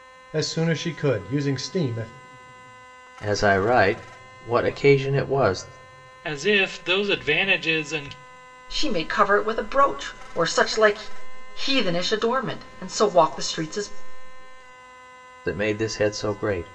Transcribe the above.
as soon as she could, using steam as I write, what occasion it was, as if those advantages and she may cover it with a brooch, or such like heathenish adornment, and so walk the streets as that made this head so great.